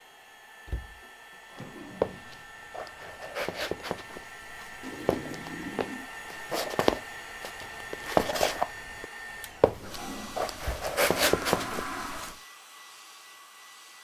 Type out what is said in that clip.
(no speech)